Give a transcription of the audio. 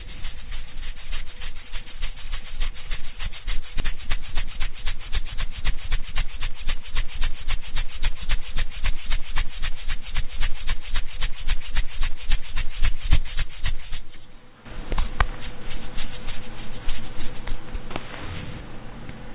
(no speech)